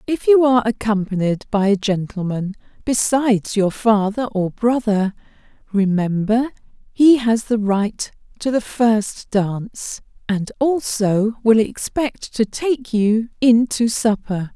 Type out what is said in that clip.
If you are accompanied by a gentleman besides your father or brother, remember he has the right to the first dance, and also will expect to take you in to supper.